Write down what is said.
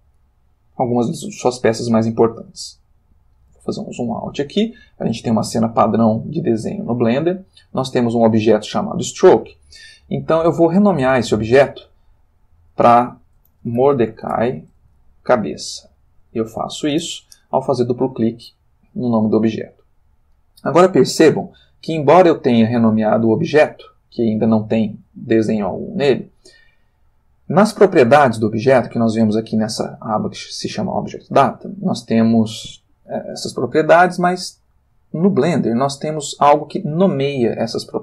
algumas das suas peças mais importantes. Vou fazer um zoom out aqui. A gente tem uma cena padrão de desenho no Blender. Nós temos um objeto chamado Stroke. Então eu vou renomear esse objeto para Mordecai Cabeça. Eu faço isso ao fazer duplo clique no nome do objeto. Agora percebam que, embora eu tenha renomeado o objeto, que ainda não tem desenho algum nele, nas propriedades do objeto, que nós vemos aqui nessa aba que se chama Object Data, nós temos essas propriedades, mas no Blender nós temos algo que nomeia essas propriedades.